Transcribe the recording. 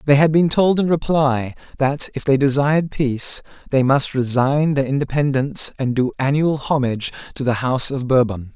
They had been told in reply that, if they desired peace, they must resign their independence and do annual homage to the House of Bourbon.